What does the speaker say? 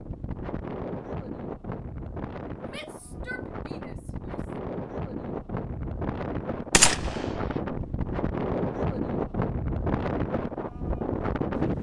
Mr. Penis,